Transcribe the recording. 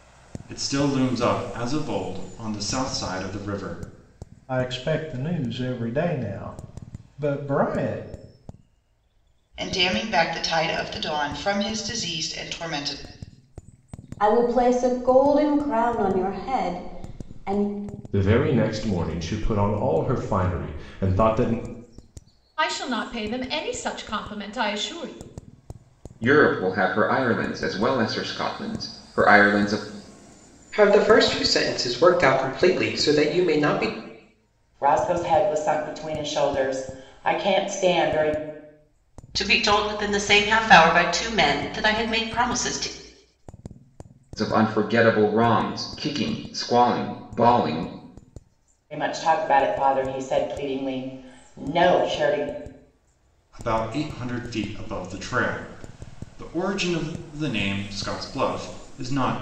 It still looms up, as of old, on the south side of the river. I expect the news every day now. But Bryant... And damming back the tide of the dawn from his diseased and tormented. I will place a golden crown on your head, and... The very next morning she put on all her finery, and thought that... I shall not pay them any such compliment, I assure you. Europe will have her Irelands as well as her Scotlands, her Irelands of... Have the first few sentences worked out completely so that you may not be... Roscoe's head was sunk between his shoulders. I can't stand very... To be told within the same half hour by two men that I had made promises to... Of unforgettable wrongs, kicking, squalling, bawling. We much talk about it, Father, he said pleadingly. No, Sheridan. About 800 feet above the trail. The origin of the name Scott's Bluff is not